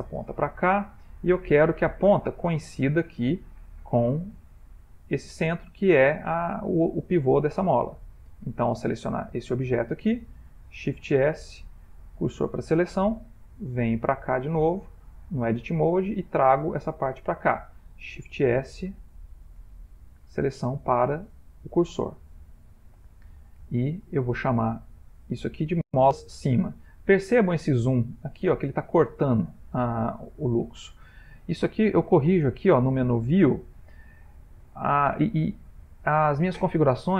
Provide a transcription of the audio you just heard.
ponta para cá, e eu quero que a ponta coincida aqui com esse centro, que é o pivô dessa mola. Então, ao selecionar esse objeto aqui, Shift S, cursor para seleção, venho para cá de novo, no Edit Mode, e trago essa parte para cá. Shift S, seleção para o cursor. E eu vou chamar isso aqui de molas cima. Percebam esse zoom aqui, ó, que ele está cortando o luxo. Isso aqui eu corrijo aqui, ó, no menu View, e as minhas configurações